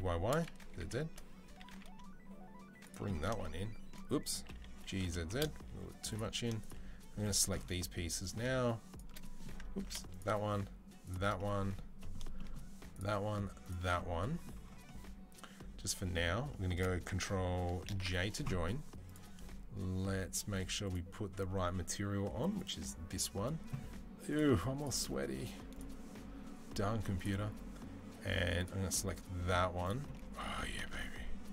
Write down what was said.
YY. ZZ. Bring that one in. Oops. GZZ. A little bit too much in. I'm going to select these pieces now. Oops. That one. That one. That one. That one. Just for now, I'm going to go Control J to join. Let's make sure we put the right material on, which is this one. Ew, I'm all sweaty. Darn computer. And I'm going to select that one. Oh yeah, baby.